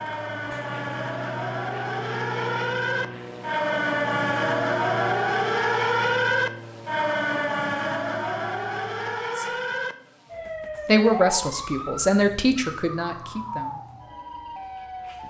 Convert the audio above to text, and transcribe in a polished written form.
They were restless pupils, and their teacher could not keep them.